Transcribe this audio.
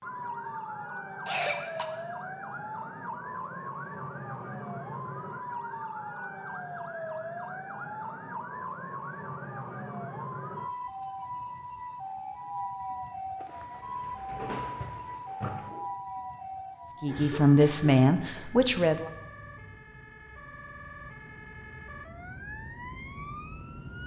Gigi from this man, which read,